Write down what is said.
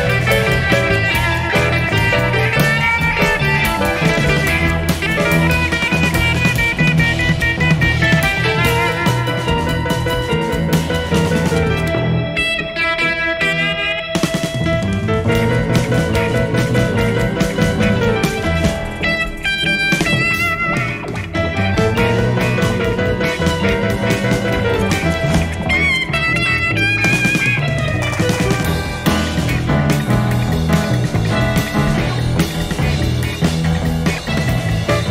(no speech)